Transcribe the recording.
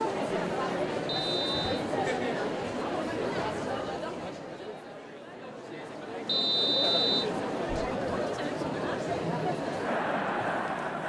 (no speech)